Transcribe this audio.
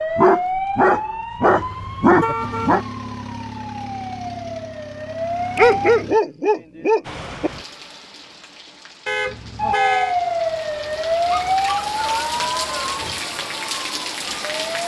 (no speech)